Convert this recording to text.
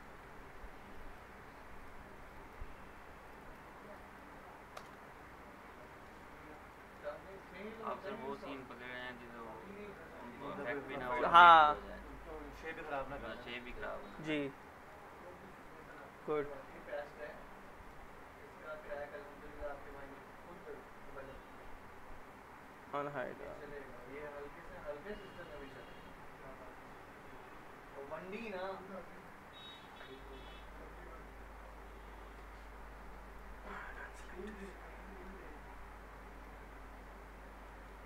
आपसे वो सीन पकड़े हैं जिससे उनको इफेक्ट भी ना हो। हाँ शेप भी खराब ना कर, शेप भी खराब हो जी। गुड। ऑन हाइट ये हल्के से सिस्टम में भी चलेगा और 1D ना